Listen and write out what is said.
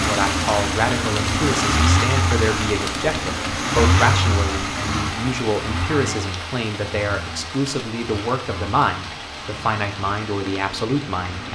what I call radical empiricism stand for their being objective, both rationally and the usual empiricism claim that they are exclusively the work of the mind, the finite mind or the absolute mind,